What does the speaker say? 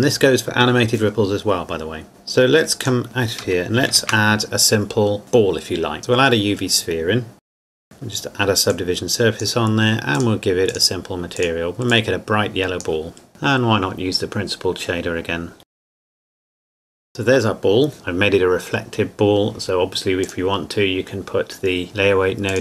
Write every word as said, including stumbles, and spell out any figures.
This goes for animated ripples as well, by the way. So let's come out of here and let's add a simple ball, if you like. So we'll add a U V sphere in. We'll just add a subdivision surface on there, and we'll give it a simple material. We'll make it a bright yellow ball. And why not use the principled shader again? So there's our ball. I've made it a reflective ball, so obviously if you want to, you can put the layer weight node